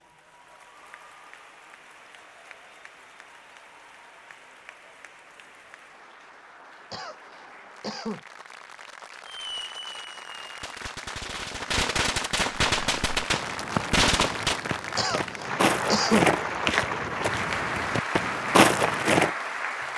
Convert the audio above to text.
(no speech)